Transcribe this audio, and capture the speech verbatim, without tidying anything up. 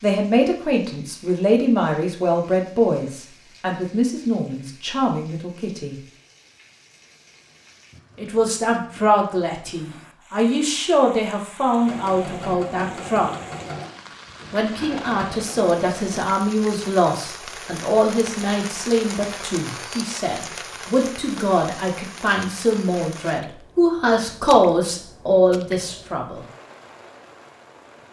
They had made acquaintance with Lady Myrie's well-bred boys and with Missus Norman's charming little Kitty. It was that frog, Letty. Are you sure they have found out about that frog? When King Arthur saw that his army was lost and all his knights slain but two, he said, "Would to God I could find Sir Mordred, who has caused all this trouble."